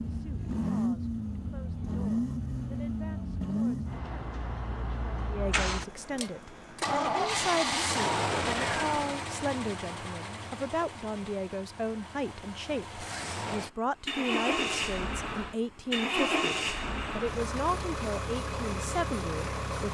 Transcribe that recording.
Sue paused, closed the door, then advanced towards the couch which Diego was extended. And inside the seat was a tall, slender gentleman of about Don Diego's own height and shape. He was brought to the United States in 1850, but it was not until 1870, with